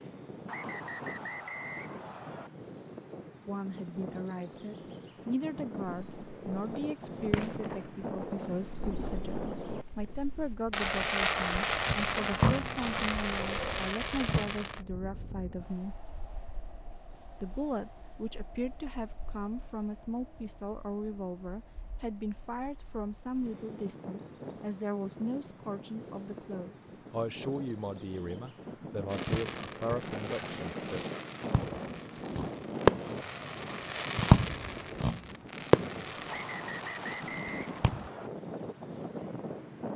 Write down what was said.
One had been arrived at, neither the guard nor the experienced detective officers could suggest. My temper got the better of me, and for the first time in my life I let my brother see the rough side of me. The bullet, which appeared to have come from a small pistol or revolver, had been fired from some little distance, as there was no scorching of the clothes. I assure you, my dear Emma, that I feel a thorough conviction that